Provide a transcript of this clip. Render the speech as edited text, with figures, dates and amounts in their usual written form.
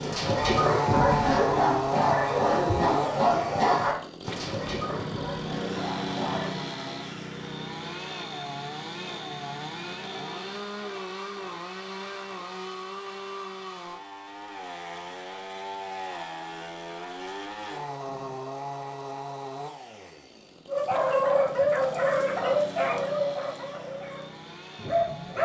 (no speech)